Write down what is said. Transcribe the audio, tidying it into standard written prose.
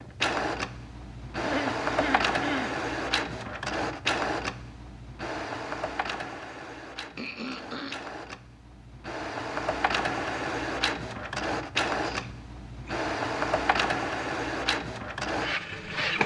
(no speech)